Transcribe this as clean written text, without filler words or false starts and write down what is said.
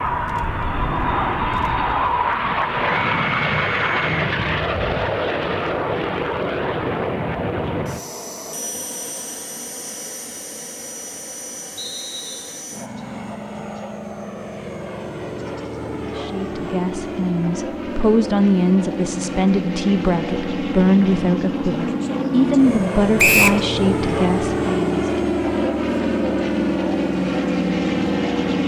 Gas flames, posed on the ends of the suspended T-bracket, burned without a quiver. Even the butterfly-shaped gas flames